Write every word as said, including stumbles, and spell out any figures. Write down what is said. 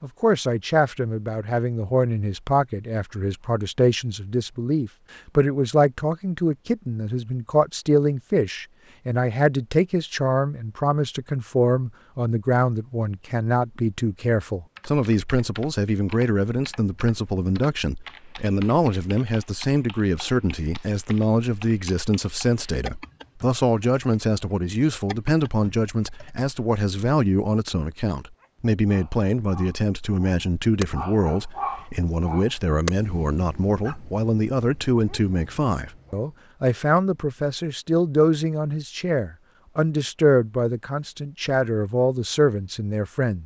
Of course I chaffed him about having the horn in his pocket after his protestations of disbelief, but it was like talking to a kitten that has been caught stealing fish, and I had to take his charm and promise to conform on the ground that one cannot be too careful. Some of these principles have even greater evidence than the principle of induction, and the knowledge of them has the same degree of certainty as the knowledge of the existence of sense data. Thus all judgments as to what is useful depend upon judgments as to what has value on its own account. May be made plain by the attempt to imagine two different worlds, in one of which there are men who are not mortal, while in the other two and two make five. I found the professor still dozing on his chair, undisturbed by the constant chatter of all the servants and their friends.